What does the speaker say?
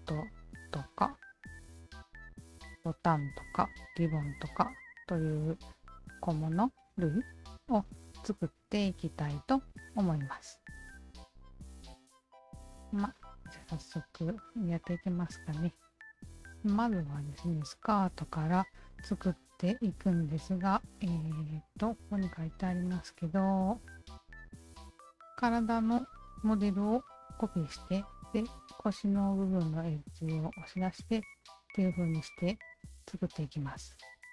トとかボタンとかリボンとかという小物類を作っていきたいと思います。じゃあ早速やっていきますかね。まずはですね、スカートから作っていくんですが、ここに書いてありますけど、体のモデルをコピーして、で、腰の部分のエッジを押し出してっていう風にして作っていきます。